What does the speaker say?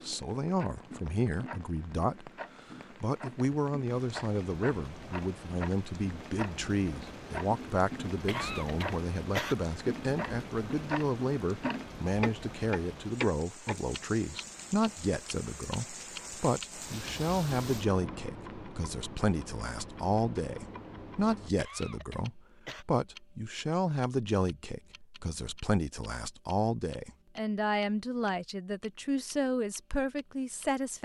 So they are, from here, agreed Dot. But if we were on the other side of the river, we would find them to be big trees. They walked back to the big stone where they had left the basket and, after a good deal of labor, managed to carry it to the grove of low trees. Not yet, said the girl, but you shall have the jelly cake, because there's plenty to last all day. Not yet, said the girl, but you shall have the jelly cake, because there's plenty to last all day. And I am delighted that the trousseau is perfectly satisfactory.